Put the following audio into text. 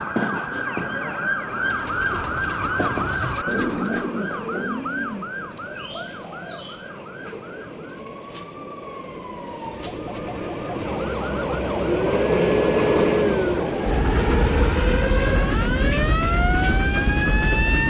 (no speech)